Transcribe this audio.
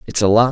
It's a lot.